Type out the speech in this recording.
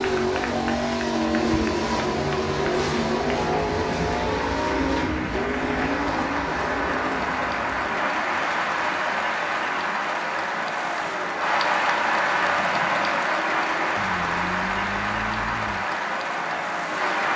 (no speech)